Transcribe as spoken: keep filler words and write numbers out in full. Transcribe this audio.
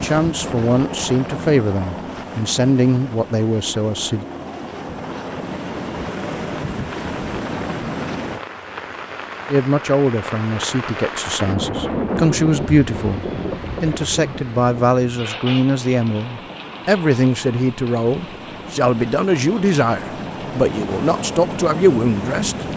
Chance for once seemed to favour them in sending what they were so assiduous. She appeared much older from the ascetic exercises. The country was beautiful, intersected by valleys as green as the emerald. "Everything," said he to Raoul, "shall be done as you desire, but you will not stop to have your wound dressed."